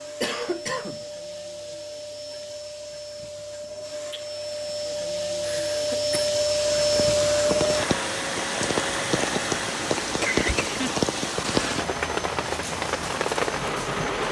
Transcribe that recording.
(no speech)